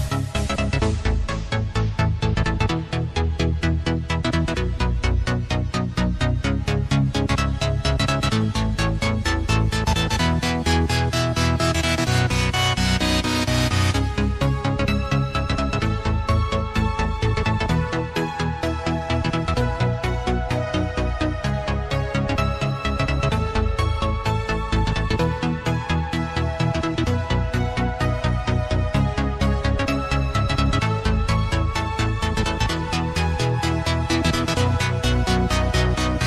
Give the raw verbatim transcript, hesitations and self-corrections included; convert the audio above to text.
(no speech)